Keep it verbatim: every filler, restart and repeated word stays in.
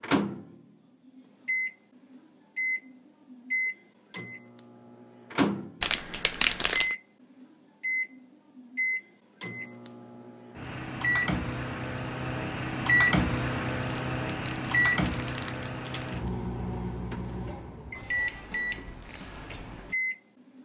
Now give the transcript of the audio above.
(no speech)